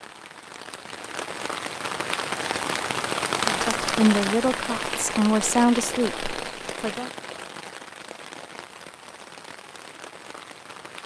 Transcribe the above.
In their little cots and were sound asleep,